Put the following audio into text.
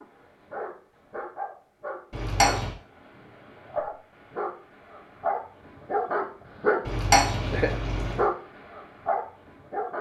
(no speech)